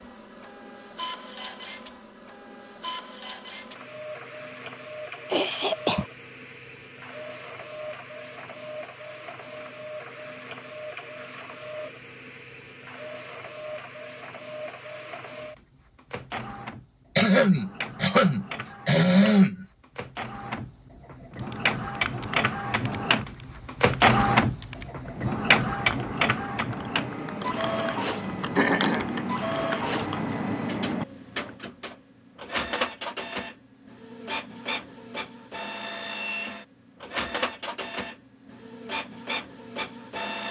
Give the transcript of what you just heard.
(no speech)